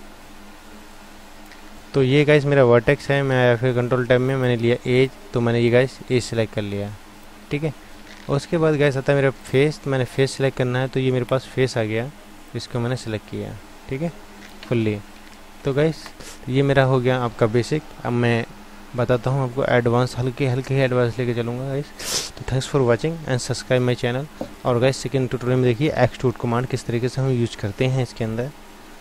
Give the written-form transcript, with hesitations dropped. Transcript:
तो ये गाइस मेरा वर्टेक्स है, मैं आया फिर कंट्रोल टैब में मैंने लिया एज, तो मैंने ये गाइस एज सेलेक्ट कर लिया, ठीक है। उसके बाद गाइस आता है मेरा फेस, तो मैंने फेस सेलेक्ट करना है, तो ये मेरे पास फेस आ गया, इसको मैंने सेलेक्ट किया, ठीक है, फुल्ली। तो गाइस ये मेरा हो गया आपका बेसिक। अब मैं बताता हूँ आपको एडवांस, हल्के ही एडवांस लेके चलूँगा गाइस। तो thanks for watching and subscribe my channel. और गाइस सेकंड ट्यूटोरियल में देखिए एक्सट्रूड कमांड किस तरीके से हम यूज करते हैं इसके अंदर।